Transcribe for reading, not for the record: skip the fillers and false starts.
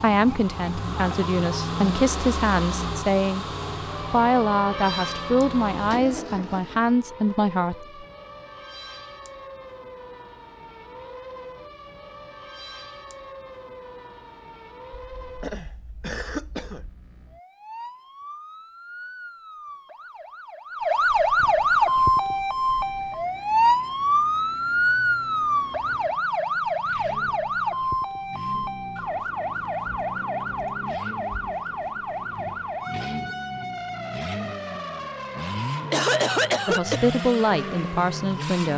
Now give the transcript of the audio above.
"I am content," answered Yunus, and kissed his hands, saying, "By Allah, thou hast filled my eyes and my hands and my heart." The hospitable light in the parsonage window